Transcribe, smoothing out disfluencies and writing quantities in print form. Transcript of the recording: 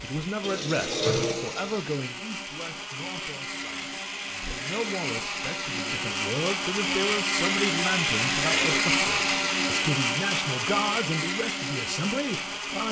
It was never at rest, forever going east, west, north, or south. There were no wall aspects of the different worlds, but if there were so many lanterns that were frustrated. As to the National Guards and the rest of the Assembly,